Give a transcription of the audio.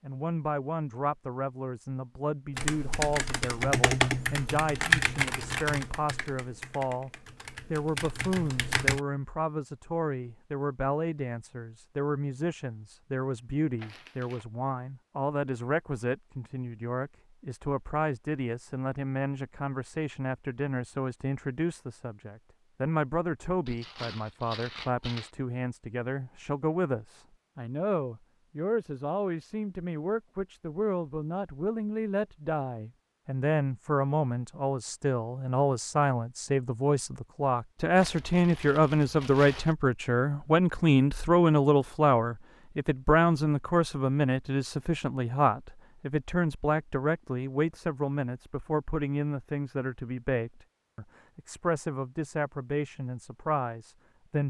and one by one dropped the revelers in the blood-bedewed halls of their revel, and died each in the despairing posture of his fall. There were buffoons, there were improvisatori, there were ballet dancers, there were musicians, there was beauty, there was wine. All that is requisite, continued Yorick, is to apprise Didius and let him manage a conversation after dinner so as to introduce the subject. Then my brother Toby, cried my father, clapping his 2 hands together, shall go with us. I know. Yours has always seemed to me work which the world will not willingly let die. And then, for a moment, all is still, and all is silent, save the voice of the clock. To ascertain if your oven is of the right temperature, when cleaned, throw in a little flour. If it browns in the course of a minute, it is sufficiently hot. If it turns black directly, wait several minutes before putting in the things that are to be baked. Expressive of disapprobation and surprise, then